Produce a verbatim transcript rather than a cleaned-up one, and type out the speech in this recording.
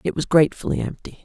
It was gratefully empty.